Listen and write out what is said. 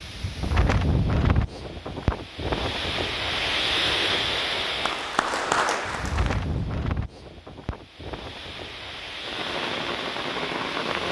(no speech)